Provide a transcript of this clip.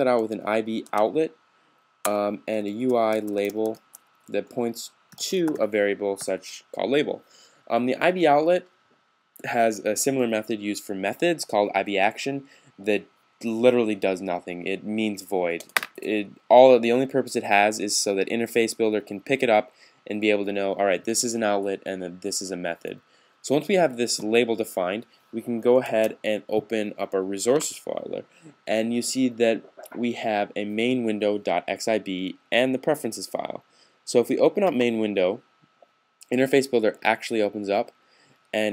that out with an IB outlet and a UI label that points to a variable such called label. The IB outlet has a similar method used for methods called IB action that literally does nothing. It means void. The only purpose it has is so that Interface Builder can pick it up and be able to know, alright, this is an outlet and then this is a method. So once we have this label defined, we can go ahead and open up our resources folder, and you see that we have a main window.xib and the preferences file. So if we open up main window, Interface Builder actually opens up, and